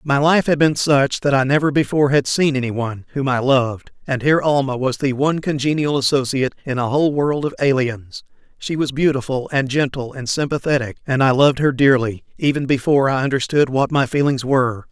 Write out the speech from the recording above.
My life had been such that I never before had seen anyone whom I loved, and here Alma was the one congenial associate in a whole world of aliens. She was beautiful and gentle and sympathetic, and I loved her dearly, even before I understood what my feelings were.